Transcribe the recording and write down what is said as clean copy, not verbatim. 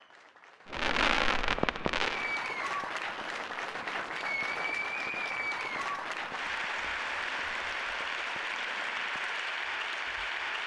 (no speech)